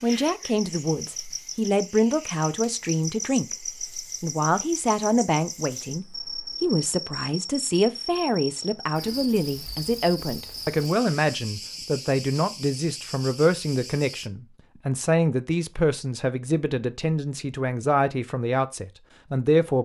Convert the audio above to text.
When Jack came to the woods, he led Brindle Cow to a stream to drink. And while he sat on the bank waiting, he was surprised to see a fairy slip out of a lily as it opened. I can well imagine that they do not desist from reversing the connection and saying that these persons have exhibited a tendency to anxiety from the outset, and therefore